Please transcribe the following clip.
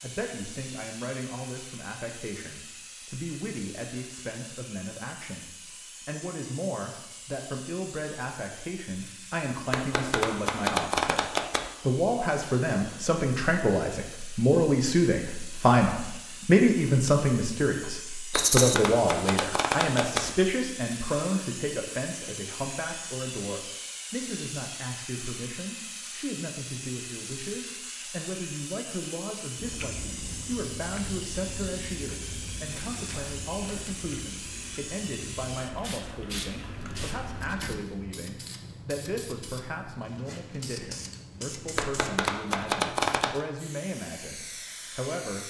I bet you think I am writing all this from affectation, to be witty at the expense of men of action. And what is more, that from ill-bred affectation, I am clanking the sword like my officer. The wall has for them something tranquilizing, morally soothing, final, maybe even something mysterious. But of the wall later. I am as suspicious and prone to take offense as a humpback or a dwarf. Nature does not ask your permission. She has nothing to do with your wishes. And whether you like her laws or dislike them, you are bound to accept her as she is, and consequently all her conclusions. It ended by my almost believing, perhaps actually believing, that this was perhaps my normal condition, mirthful person you imagine, or as you may imagine. However,